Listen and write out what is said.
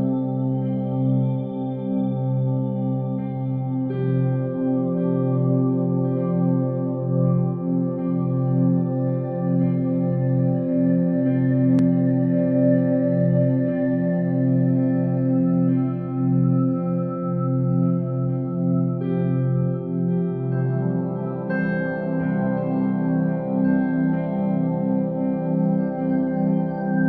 (no speech)